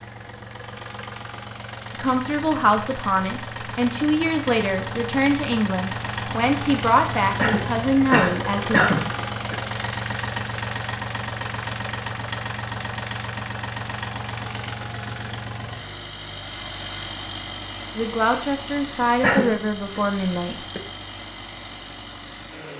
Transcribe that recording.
comfortable house upon it, and 2 years later returned to England, whence he brought back his cousin Nelly as his own. The Gloucester side of the river before midnight.